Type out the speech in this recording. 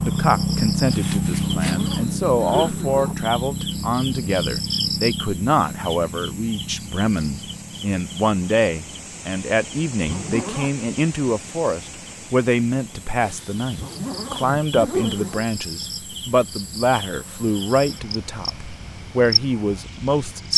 The cock consented to this plan, and so all four traveled on together. They could not, however, reach Bremen in one day, and at evening they came into a forest where they meant to pass the night, climbed up into the branches, but the latter flew right to the top, where he was most